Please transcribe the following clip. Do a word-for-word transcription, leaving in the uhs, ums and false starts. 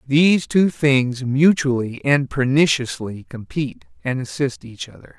These two things mutually and perniciously compete and assist each other.